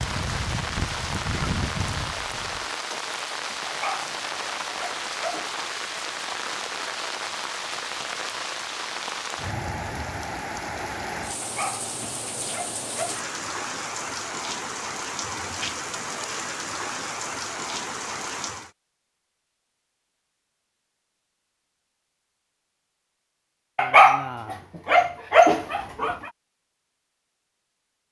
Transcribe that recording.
(no speech)